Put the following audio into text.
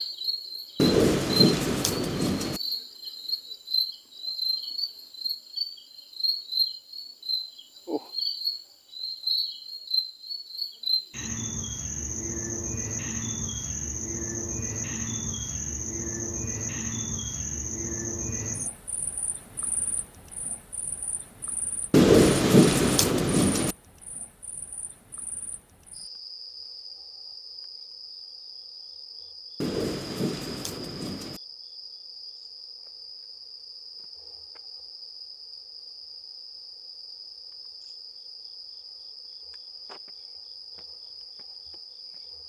(no speech)